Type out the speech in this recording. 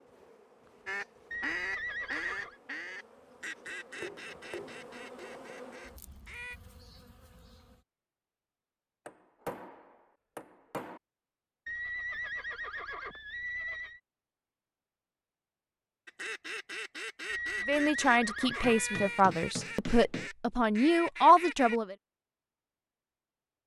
Vainly trying to keep pace with their fathers, to put upon you all the trouble of it.